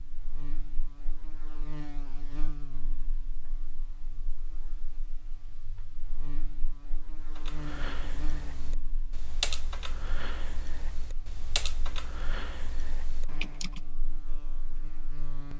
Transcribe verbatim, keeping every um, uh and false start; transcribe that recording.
(no speech)